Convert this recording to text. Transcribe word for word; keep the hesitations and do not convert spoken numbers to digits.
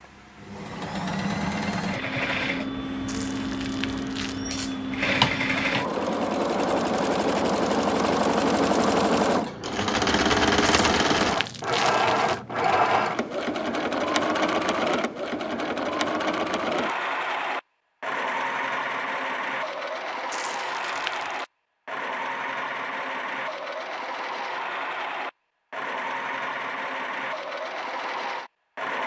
(no speech)